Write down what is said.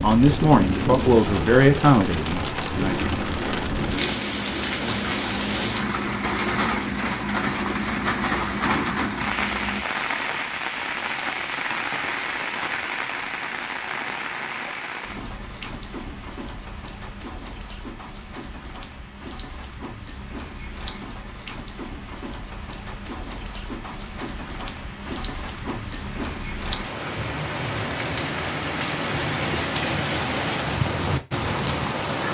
On this morning, the buffaloes were very accommodating tonight.